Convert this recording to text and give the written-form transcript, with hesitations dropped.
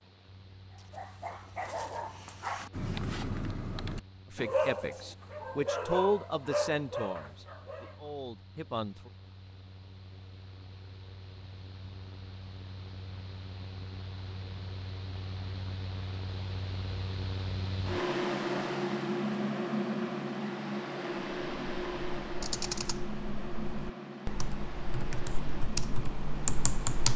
epics, which told of the centaurs, the old Hippon.